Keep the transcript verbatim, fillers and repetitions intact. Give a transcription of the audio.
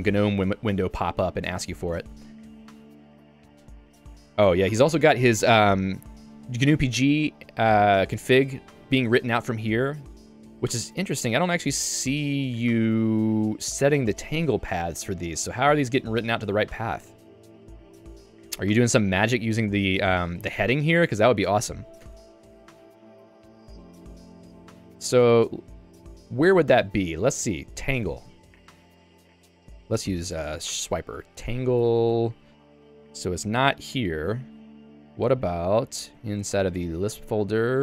GNOME win window pop up and ask you for it. Oh yeah, he's also got his um, G N U P G uh, config being written out from here, which is interesting. I don't actually see you setting the tangle paths for these. So how are these getting written out to the right path? Are you doing some magic using the um, the heading here? Because that would be awesome. So where would that be? Let's see. Tangle. Let's use uh, Swiper. Tangle. So it's not here. What about inside of the Lisp folder?